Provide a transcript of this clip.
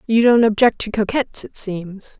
You don't object to coquettes, it seems.